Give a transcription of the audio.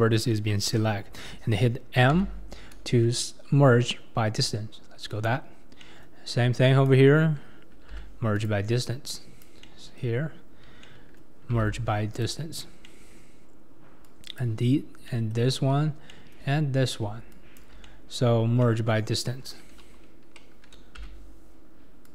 vertices being select, and hit M to merge by distance. Let's go that. Same thing over here, merge by distance. Here, merge by distance. And this one and this one. So merge by distance.